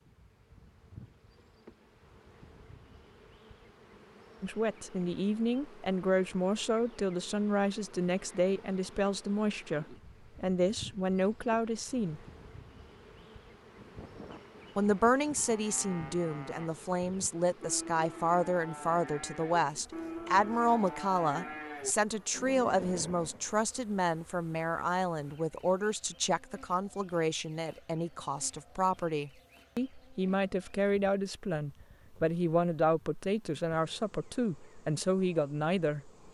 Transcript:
It's wet in the evening and grows more so till the sun rises the next day and dispels the moisture, and this when no cloud is seen. When the burning city seemed doomed and the flames lit the sky farther and farther to the west, Admiral McCulloch sent a trio of his most trusted men from Mare Island with orders to check the conflagration at any cost of property. He might have carried out his plan, but he wanted our potatoes and our supper too, and so he got neither.